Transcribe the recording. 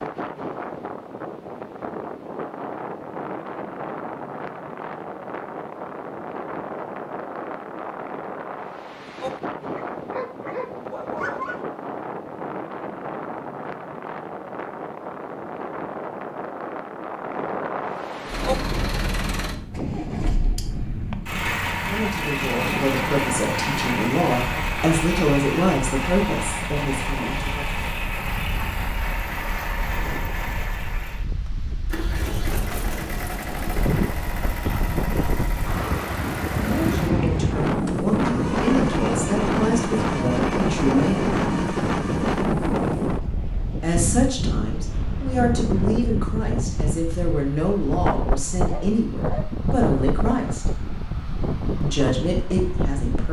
For the purpose of teaching the law, as little as it was the purpose of his coming to earth. The term woman indicates that it was before a true man. As such times, we are to believe in Christ as if there were no law or sin anywhere, but only Christ. Judgment, it has a purpose.